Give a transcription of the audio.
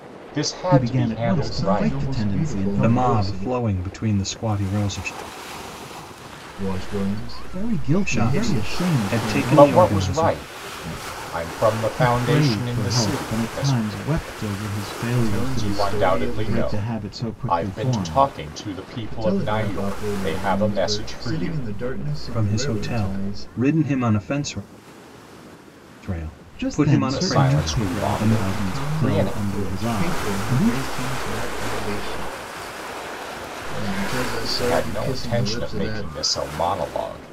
This had to be handled right. The mob flowing between the squatty rows of very guilty shops had taken but what was right? I'm from the Foundation in the city. You undoubtedly know. I've been talking to the people of Niur. They have a message for you. From his hotel, ridden him on a fence trail, put him on a silence and had no intention of making this a monologue.